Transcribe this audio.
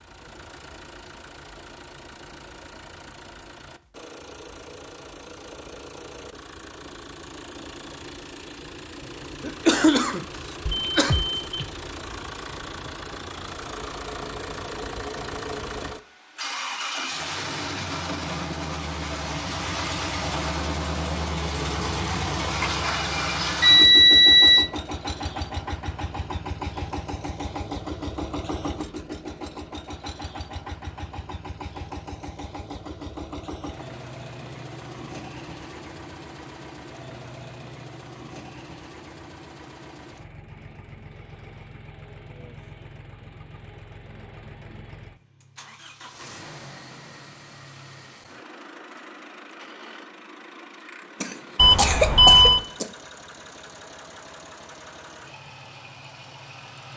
(no speech)